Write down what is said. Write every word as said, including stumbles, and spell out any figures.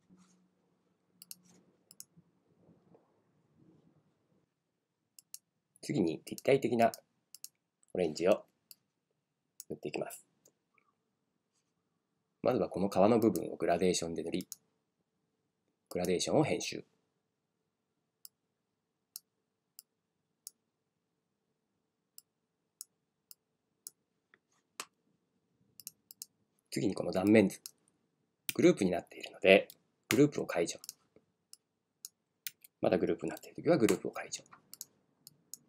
次に立体的なオレンジを塗っていきます。まずはこの皮の部分をグラデーションで塗り、グラデーションを編集。次にこの断面図、グループになっているので、グループを解除。まだグループになっているときはグループを解除。